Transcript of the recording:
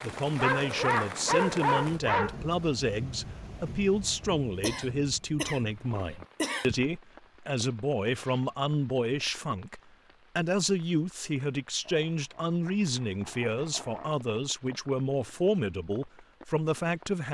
The combination of sentiment and plover's eggs appealed strongly to his Teutonic mind. As a boy from unboyish funk, and as a youth he had exchanged unreasoning fears for others which were more formidable from the fact of